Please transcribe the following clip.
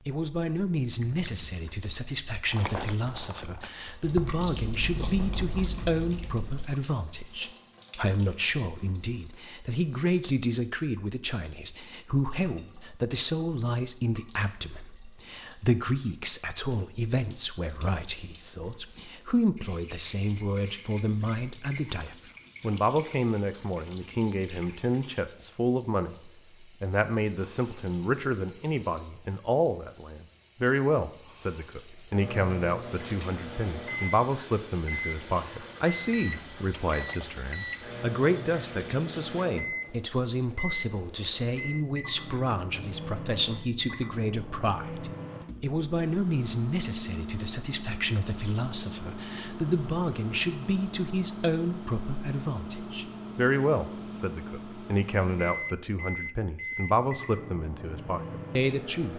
It was by no means necessary to the satisfaction of the philosopher that the bargain should be to his own proper advantage. I am not sure, indeed, that he greatly disagreed with the Chinese, who held that the soul lies in the abdomen. The Greeks, at all events, were right, he thought, who employed the same word for the mind and the diaphragm. When Babo came the next morning, the king gave him 10 chests full of money, and that made the simpleton richer than anybody in all that land. "Very well," said the cook, and he counted out the 200 pennies, and Babo slipped them into his pocket. "I see," replied Sister Anne, "a great dust that comes this way." It was impossible to say in which branch of his profession he took the greater pride. It was by no means necessary to the satisfaction of the philosopher that the bargain should be to his own proper advantage. "Very well," said the cook, and he counted out the 200 pennies, and Babo slipped them into his pocket. "Say the truth,"